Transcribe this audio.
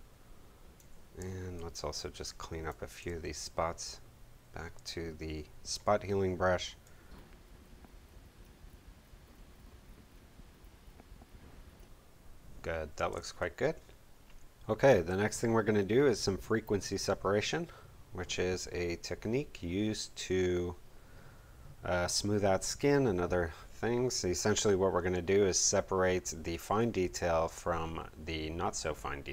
And let's also just clean up a few of these spots. Back to the spot healing brush. Good, that looks quite good. Okay, the next thing we're going to do is some frequency separation, which is a technique used to smooth out skin and other things. So essentially what we're going to do is separate the fine detail from the not so fine detail.